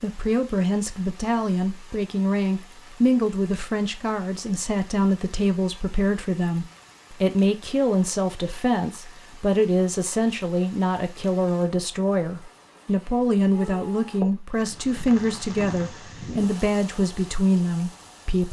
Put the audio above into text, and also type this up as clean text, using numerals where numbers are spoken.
The Preobrazhensk battalion, breaking rank, mingled with the French guards and sat down at the tables prepared for them. It may kill in self-defense, but it is essentially not a killer or destroyer. Napoleon, without looking, pressed 2 fingers together, and the badge was between them.